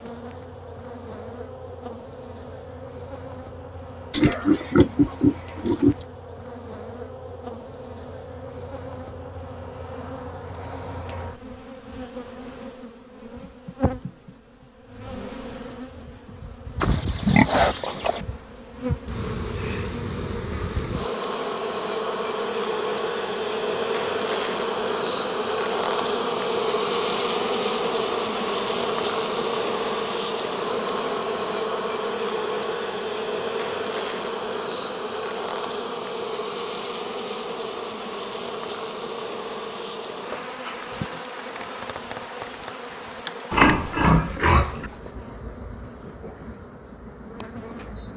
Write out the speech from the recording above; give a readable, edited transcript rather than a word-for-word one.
(no speech)